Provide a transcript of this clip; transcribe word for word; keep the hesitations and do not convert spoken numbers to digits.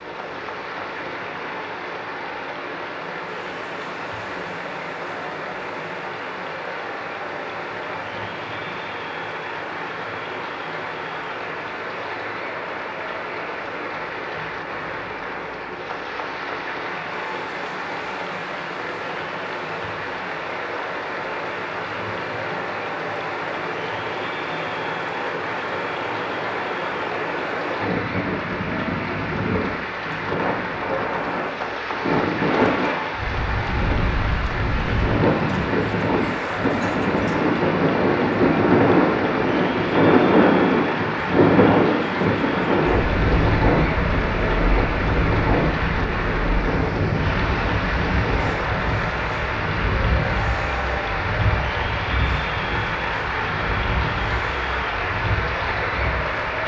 (no speech)